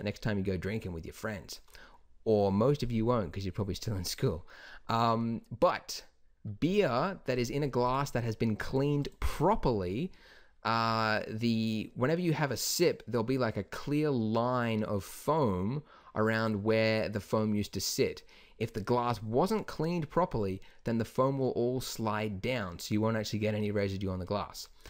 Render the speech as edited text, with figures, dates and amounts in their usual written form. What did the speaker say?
the next time you go drinking with your friends. Or most of you won't, because you're probably still in school. But beer that is in a glass that has been cleaned properly, whenever you have a sip, there'll be like a clear line of foam around where the foam used to sit. If the glass wasn't cleaned properly, then the foam will all slide down, so you won't actually get any residue on the glass.